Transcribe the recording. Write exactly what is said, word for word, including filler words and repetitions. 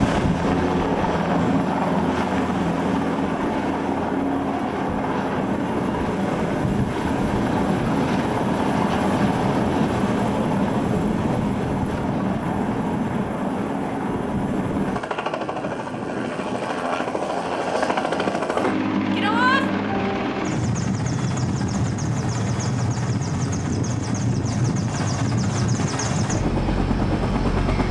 (no speech)